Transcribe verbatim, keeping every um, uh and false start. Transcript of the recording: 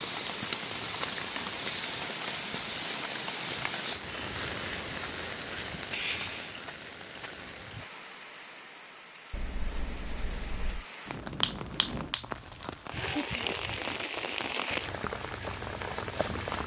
(no speech)